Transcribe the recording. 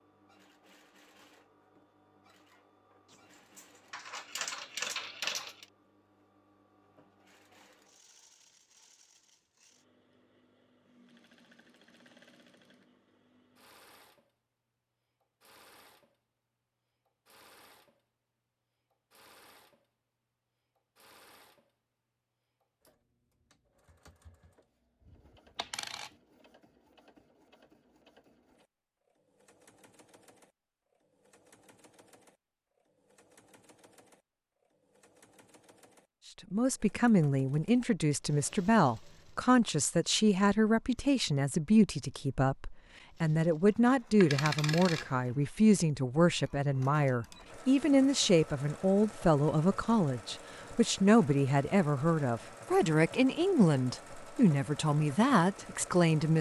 Most becomingly when introduced to Mr. Bell, conscious that she had her reputation as a beauty to keep up, and that it would not do to have a Mordecai refusing to worship and admire, even in the shape of an old fellow of a college, which nobody had ever heard of. "Frederick in England! You never told me that," exclaimed